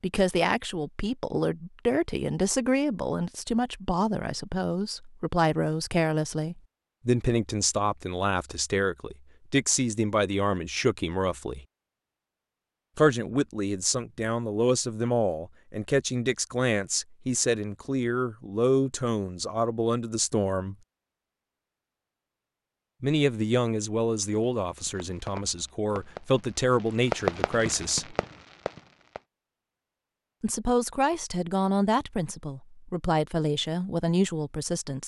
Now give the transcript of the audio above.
because the actual people are dirty and disagreeable, and it's too much bother, I suppose," replied Rose carelessly. Then Pennington stopped and laughed hysterically. Dick seized him by the arm and shook him roughly. Sergeant Whitley had sunk down the lowest of them all, and catching Dick's glance, he said in clear, low tones audible under the storm, "Many of the young as well as the old officers in Thomas's corps felt the terrible nature of the crisis." "And suppose Christ had gone on that principle," replied Felicia with unusual persistence.